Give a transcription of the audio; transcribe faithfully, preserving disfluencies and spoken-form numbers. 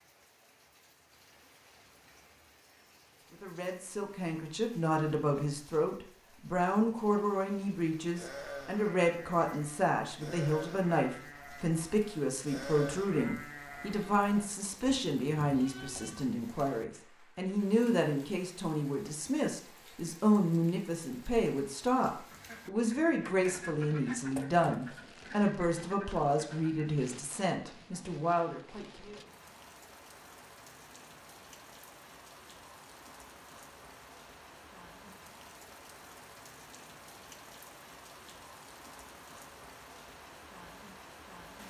With a red silk handkerchief knotted above his throat, brown corduroy knee breeches, and a red cotton sash with the hilt of a knife conspicuously protruding, he divined suspicion behind these persistent inquiries, and he knew that in case Tony were dismissed, his own munificent pay would stop. It was very gracefully and easily done, and a burst of applause greeted his descent. Mister Wilder quite clear.